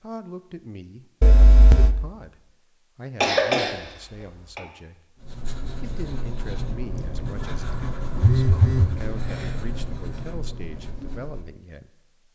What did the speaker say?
Pod looked at me. Pod. I hadn't anything to say on the subject. It didn't interest me as much as the town, having reached the hotel stage of development yet.